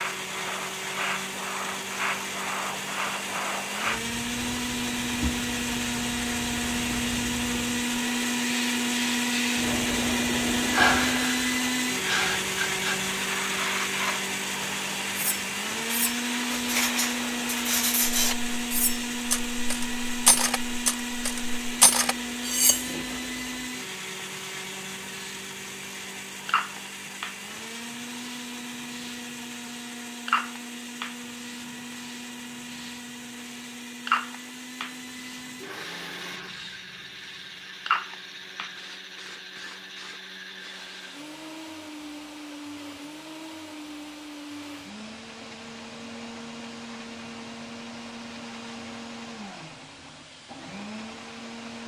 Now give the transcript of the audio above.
(no speech)